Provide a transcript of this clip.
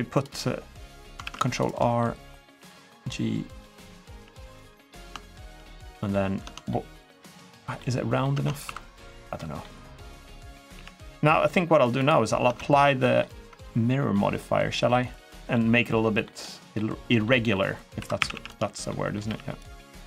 we put Control R, G, and then what is it round enough? I don't know. Now I think what I'll do now is I'll apply the mirror modifier, shall I? And make it a little bit irregular, if that's a word, isn't it? Yeah.